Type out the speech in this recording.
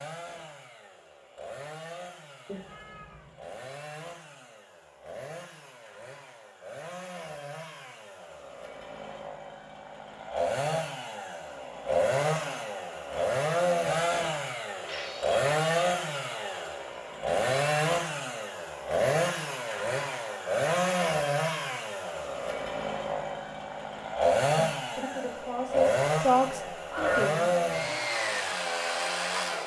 Socks.